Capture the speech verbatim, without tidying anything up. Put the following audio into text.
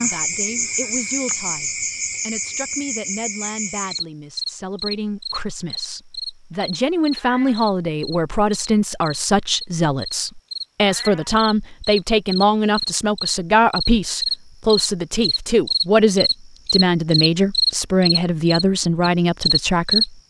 That day, it was Yuletide, and it struck me that Ned Land badly missed celebrating Christmas. That genuine family holiday where Protestants are such zealots. As for the time, they've taken long enough to smoke a cigar apiece, close to the teeth, too. What is it? Demanded the Major, spurring ahead of the others and riding up to the tracker.